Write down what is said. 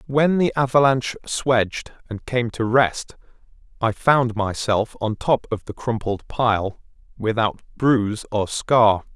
When the avalanche swedged and came to rest, I found myself on top of the crumpled pile, without bruise or scar.